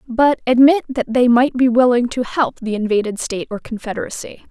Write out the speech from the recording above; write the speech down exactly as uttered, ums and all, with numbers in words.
but admit that they might be willing to help the invaded state or confederacy.